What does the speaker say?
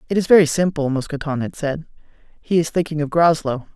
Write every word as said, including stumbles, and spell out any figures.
"It is very simple," Mousqueton had said. "He is thinking of Groslow.